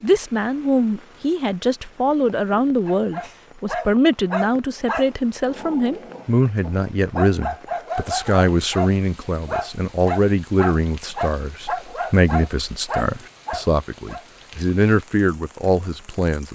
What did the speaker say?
This man, whom he had just followed around the world, was permitted now to separate himself from him? Moon had not yet risen, but the sky was serene and cloudless, and already glittering with stars. Magnificent stars, philosophically, as it interfered with all his plans